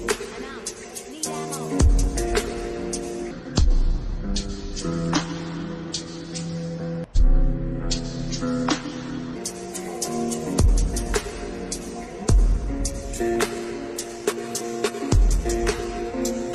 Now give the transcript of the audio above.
(no speech)